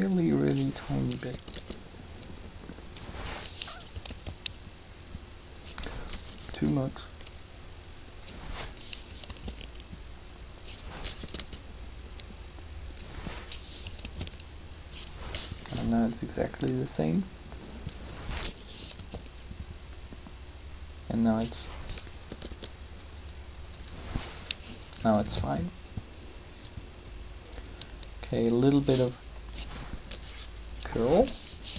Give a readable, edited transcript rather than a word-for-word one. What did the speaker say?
really tiny bit. Too much. And now it's exactly the same. And now it's fine. Okay, a little bit of curl.